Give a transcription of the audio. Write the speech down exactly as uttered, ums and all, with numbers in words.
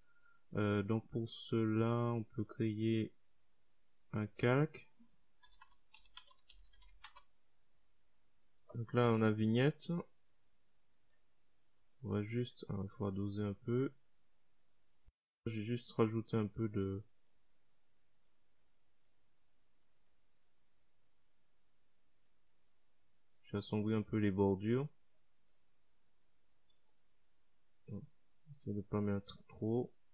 Euh, donc pour cela, on peut créer un calque. Donc là, on a vignette. On va juste, il faudra doser un peu. J'ai juste rajouté un peu de j'ai assombri un peu les bordures. Essayer de pas mettre trop.